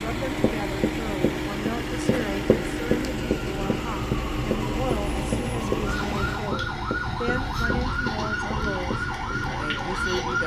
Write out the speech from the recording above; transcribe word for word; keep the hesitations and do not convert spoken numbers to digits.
Rub them together thoroughly, or melt the syrup and stir in the beef while hot, and the oil as soon as it is nearly cold. Then run into molds or rolls. Thank you, sweetie.